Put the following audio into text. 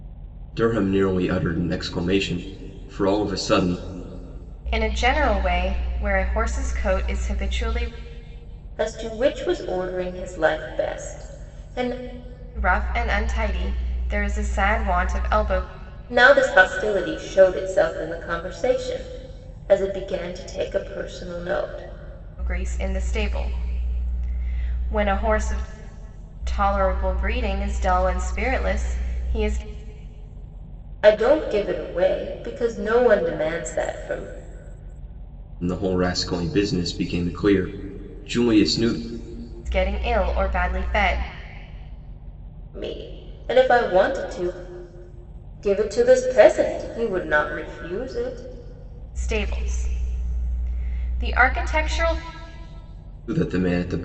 Durham nearly uttered an exclamation, for all of a sudden, in a general way, where a horse's coat is habitually as to which was ordering his life best, and rough and untidy, there is a sad want of elbow. Now this hostility showed itself in the conversation, as it began to take a personal note. Grease in the stable. When a horse of tolerable breeding is dull and spiritless, he is... I don't give it away, because no one demands that from me. And the whole rascally business became clear. Julius Newton is getting ill or badly fed. Me. And if I wanted to give it to this peasant, he would not refuse it. Stables. The architectural that the man at the